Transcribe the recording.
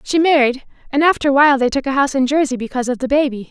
She married, and after a while they took a house in Jersey because of the baby.